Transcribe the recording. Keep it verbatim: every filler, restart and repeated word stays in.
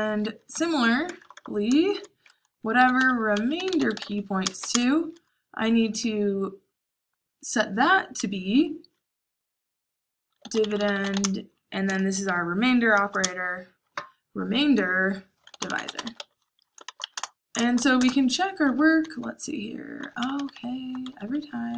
And similarly, whatever remainder p points to, I need to set that to be dividend, and then this is our remainder operator, remainder divisor. And so we can check our work. Let's see here. Okay, every time